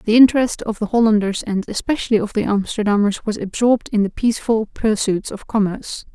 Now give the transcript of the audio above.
The interest of the Hollanders and especially of the Amsterdammers was absorbed in the peaceful pursuits of commerce.